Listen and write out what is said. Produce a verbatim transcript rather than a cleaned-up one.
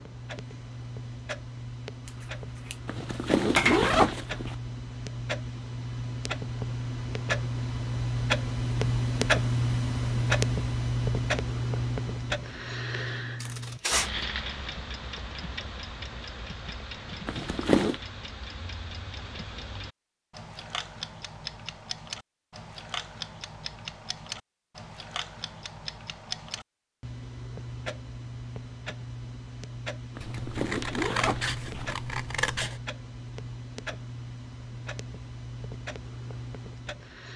(no speech)